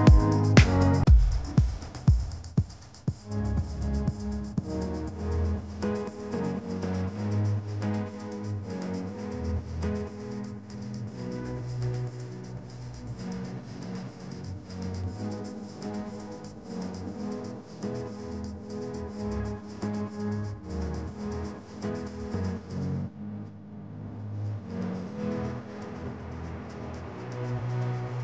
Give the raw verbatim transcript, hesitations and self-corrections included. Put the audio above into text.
(no speech)